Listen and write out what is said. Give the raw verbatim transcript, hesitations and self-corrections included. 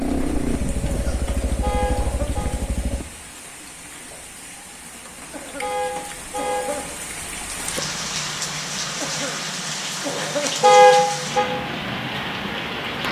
(no speech)